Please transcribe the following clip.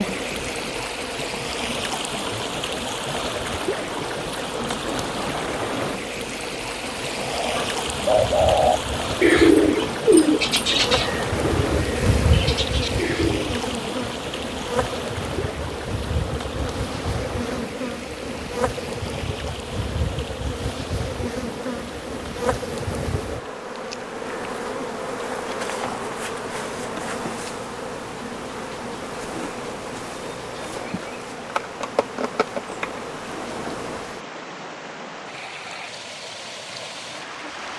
(no speech)